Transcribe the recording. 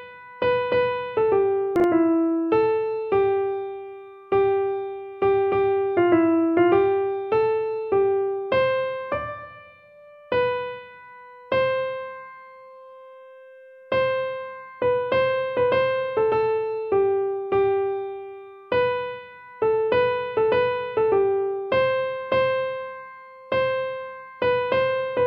(no speech)